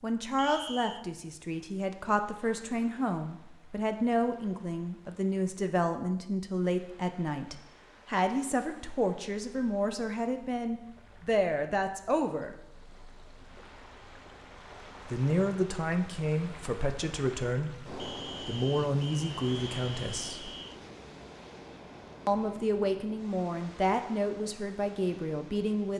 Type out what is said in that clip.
When Charles left Ducie Street, he had caught the first train home, but had no inkling of the newest development until late at night. Had he suffered tortures of remorse, or had it been, "There, that's over"? The nearer the time came for Petya to return, the more uneasy grew the Countess. Of the awakening morn, that note was heard by Gabriel, beating with